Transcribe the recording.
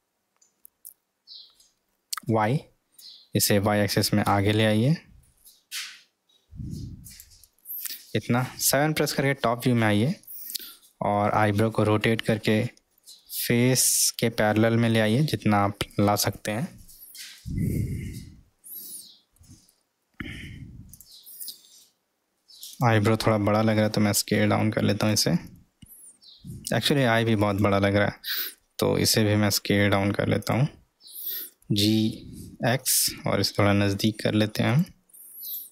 y, इसे y axis में आगे ले आइए, इतना 7 प्रेस करके टॉप व्यू में आइए और आईब्रो को रोटेट करके फेस के पैरेलल में ले आइए जितना आप ला सकते हैं। आईब्रो थोड़ा बड़ा लग रहा है तो मैं स्केल डाउन कर लेता हूँ इसे। एक्चुअली आई भी बहुत बड़ा लग रहा है तो इसे भी मैं स्केल डाउन कर लेता हूँ, GX, और इसे थोड़ा नज़दीक कर लेते हैं हम।